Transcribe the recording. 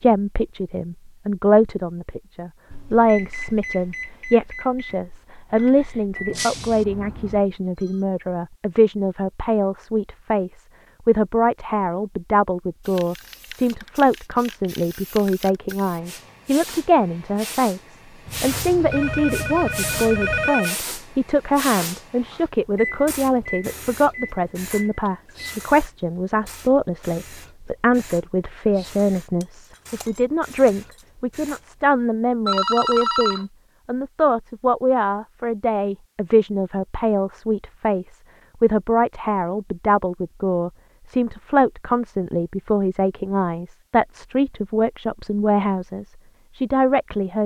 Jem pictured him, and gloated on the picture, lying smitten, yet conscious, and listening to the upbraiding accusation of his murderer, a vision of her pale, sweet face, with her bright hair all bedabbled with gore, seemed to float constantly before his aching eyes. He looked again into her face, and seeing that indeed it was his boyhood friend, he took her hand and shook it with a cordiality that forgot the present in the past. The question was asked thoughtlessly, but answered with fierce earnestness. If we did not drink, we could not stand the memory of what we have been, and the thought of what we are, for a day. A vision of her pale, sweet face, with her bright hair all bedabbled with gore, seemed to float constantly before his aching eyes. That street of workshops and warehouses, she directly heard